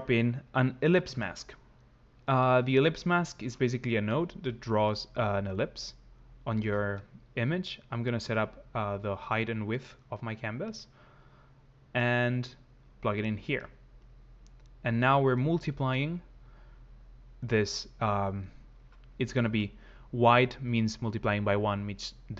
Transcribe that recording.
in an ellipse mask. The ellipse mask is basically a node that draws an ellipse on your image. I'm going to set up the height and width of my canvas and plug it in here. And now we're multiplying this. It's going to be white means multiplying by 1, which